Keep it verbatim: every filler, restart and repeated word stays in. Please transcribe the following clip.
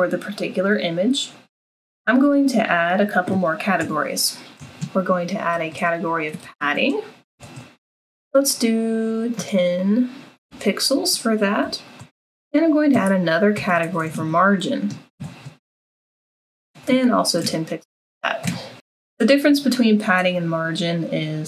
for the particular image, I'm going to add a couple more categories. We're going to add a category of padding. Let's do ten pixels for that. And I'm going to add another category for margin. And also ten pixels for that. The difference between padding and margin is